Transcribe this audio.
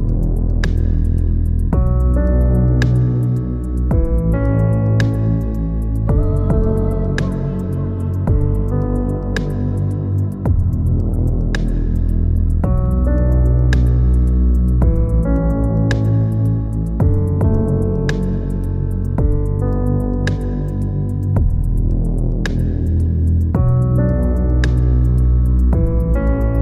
(no speech)